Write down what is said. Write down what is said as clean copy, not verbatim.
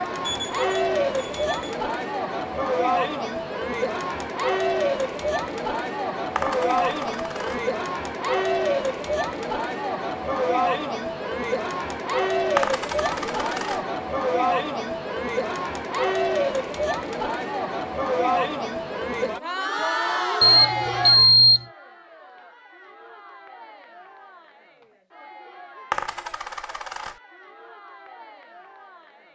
(no speech)